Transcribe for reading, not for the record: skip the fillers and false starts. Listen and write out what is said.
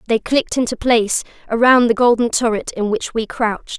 They clicked into place around the golden turret in which we crouched.